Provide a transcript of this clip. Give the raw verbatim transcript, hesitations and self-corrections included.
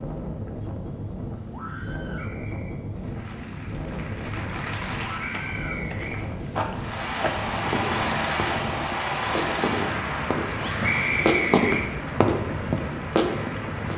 (no speech)